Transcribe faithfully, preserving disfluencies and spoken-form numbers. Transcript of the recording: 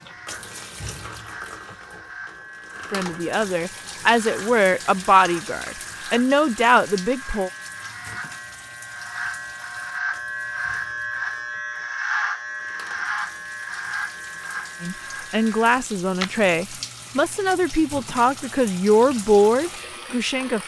friend of the other, as it were, a bodyguard. And no doubt the big pole and glasses on a tray. Mustn't other people talk because you're bored? Grushenka